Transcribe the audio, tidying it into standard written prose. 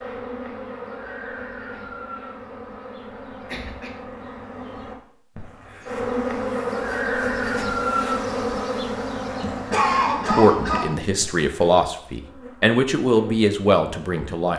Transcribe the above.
Important in the history of philosophy, and which it will be as well to bring to light.